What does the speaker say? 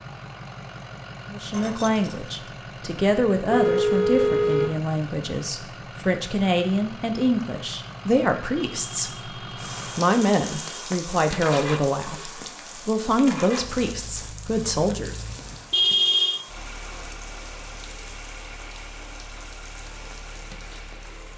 Anishinaabeg language, together with others from different Indian languages, French Canadian, and English. They are priests. My men, replied Harold with a laugh, will find those priests good soldiers.